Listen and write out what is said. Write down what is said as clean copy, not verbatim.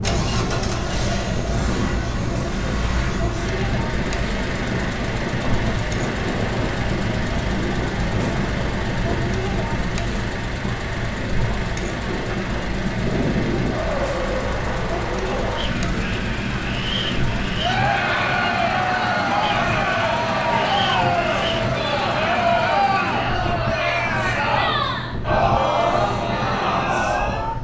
(no speech)